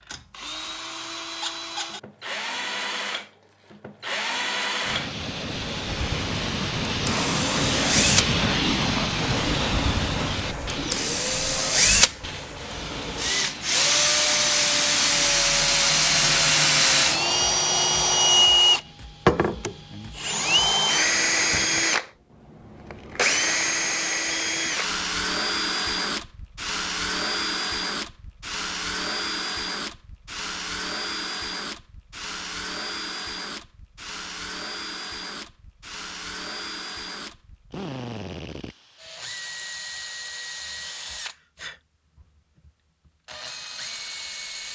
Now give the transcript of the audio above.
(no speech)